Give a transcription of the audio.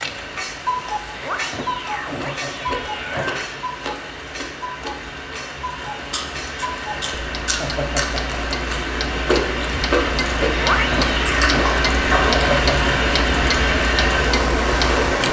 (no speech)